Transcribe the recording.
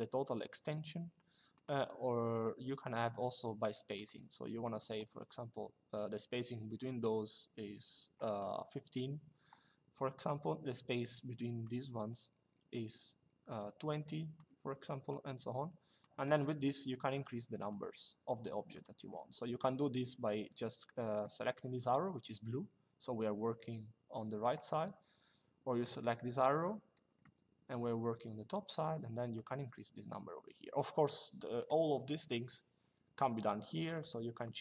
the total extension, or you can have also by spacing. So you want to say, for example, the spacing between those is 15. For example, the space between these ones is 20, for example, and so on. And then with this, you can increase the numbers of the object that you want. So you can do this by just selecting this arrow, which is blue. So we are working on the right side. Or you select this arrow, and we're working on the top side, and then you can increase this number over here. Of course, all of these things can be done here, so you can